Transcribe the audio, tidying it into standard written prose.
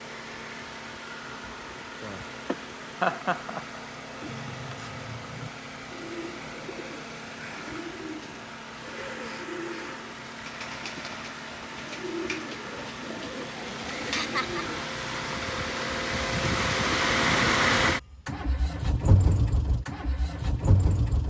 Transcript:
(no speech)